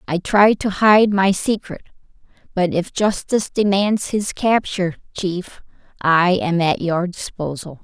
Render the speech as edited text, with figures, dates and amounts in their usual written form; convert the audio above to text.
I tried to hide my secret, but if justice demands his capture, Chief, I am at your disposal.